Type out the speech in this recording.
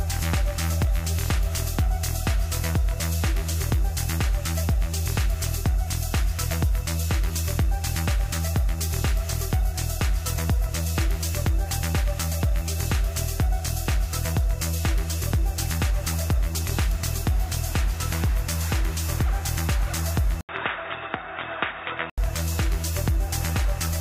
(no speech)